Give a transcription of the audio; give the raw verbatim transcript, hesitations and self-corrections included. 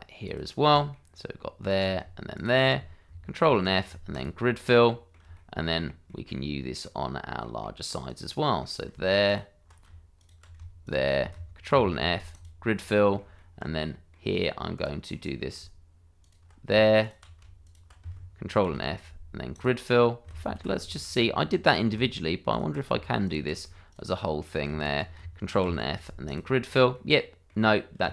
here as well. So we've got there and then there, Control and F, and then grid fill, and then we can use this on our larger sides as well. So there, there, Control and F, grid fill, and then here I'm going to do this there, Control and F, and then grid fill. In fact, let's just see. I did that individually, but I wonder if I can do this as a whole thing there. Control and F, and then grid fill. Yep, no, that